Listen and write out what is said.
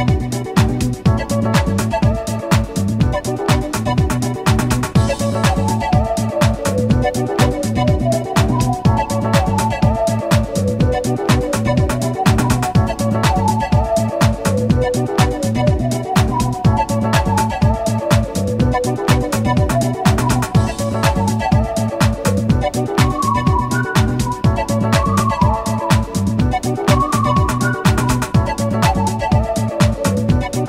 (no speech)